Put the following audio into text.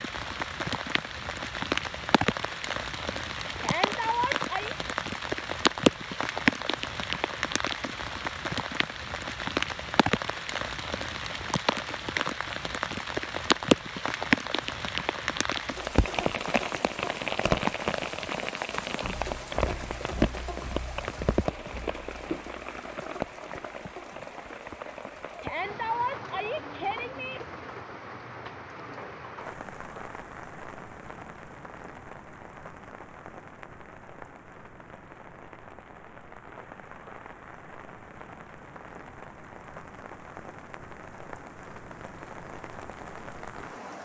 And what I and what are you kidding me?